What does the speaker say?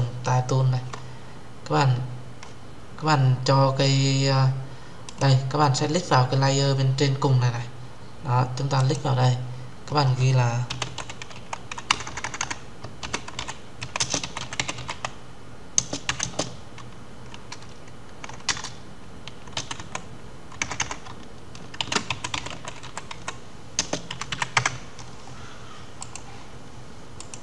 tai tôn này, các bạn cho cái đây, các bạn sẽ click vào cái layer bên trên cùng này này. Đó, chúng ta click vào đây, các bạn ghi là